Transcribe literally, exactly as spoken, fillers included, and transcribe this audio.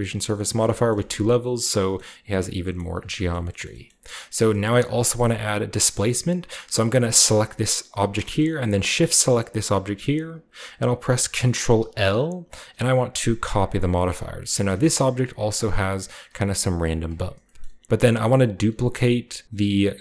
distribution surface modifier with two levels, so it has even more geometry. So now I also want to add a displacement. So I'm going to select this object here and then shift select this object here, and I'll press control L, and I want to copy the modifiers. So now this object also has kind of some random bump. But then I want to duplicate the